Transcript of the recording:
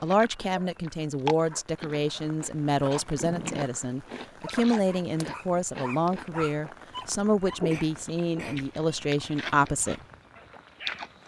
A large cabinet contains awards, decorations, and medals presented to Edison, accumulating in the course of a long career, some of which may be seen in the illustration opposite.